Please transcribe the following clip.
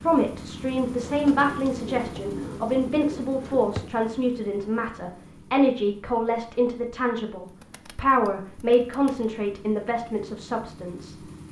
From it streamed the same baffling suggestion of invincible force transmuted into matter, energy coalesced into the tangible, power made concentrate in the vestments of substance.